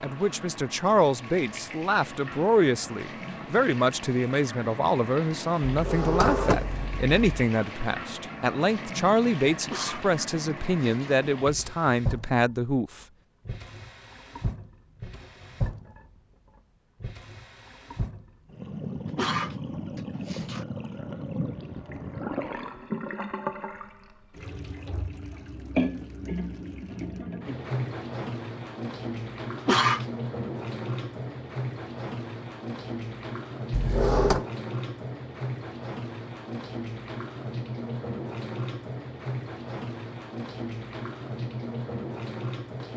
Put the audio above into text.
at which Mr. Charles Bates laughed uproariously, very much to the amazement of Oliver, who saw nothing to laugh at in anything that had passed. At length Charley Bates expressed his opinion that it was time to pad the hoof.